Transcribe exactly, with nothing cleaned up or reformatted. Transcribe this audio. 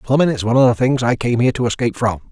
Plumbing is one of the things I came here to escape from.